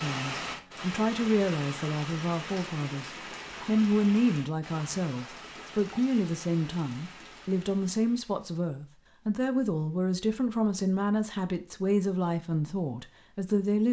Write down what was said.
times and try to realize the life of our forefathers, men who were named like ourselves, spoke nearly the same tongue, lived on the same spots of earth, and therewithal were as different from us in manners, habits, ways of life and thought, as though they lived